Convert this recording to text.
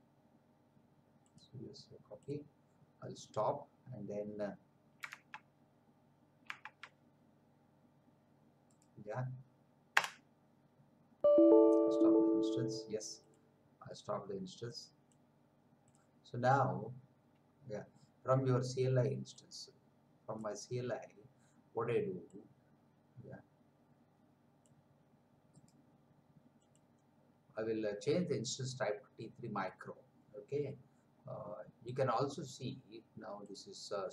So just copy, I'll stop, and then stop the instance. Yes, I stopped the instance. So now from your CLI instance, from my CLI, what I do, I will change the instance type to T3 micro. Okay, you can also see now this is